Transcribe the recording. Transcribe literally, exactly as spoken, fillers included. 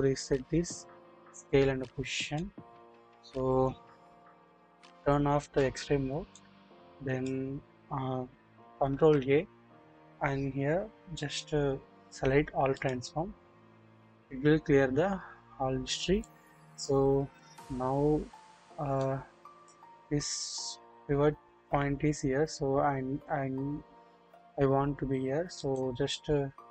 reset this scale and position. So turn off the extreme mode, then uh, control A, and here just uh, select all transform. It will clear the all history. So now uh, this pivot point is here, so I I I want to be here. So just uh,